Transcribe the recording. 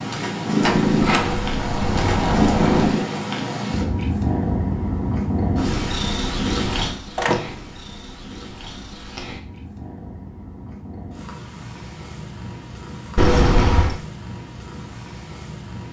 (no speech)